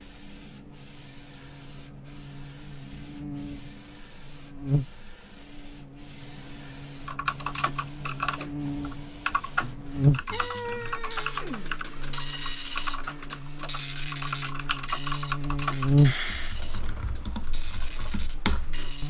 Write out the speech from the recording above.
(no speech)